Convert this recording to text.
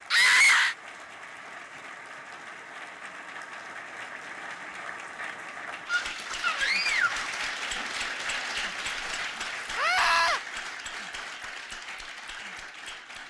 (no speech)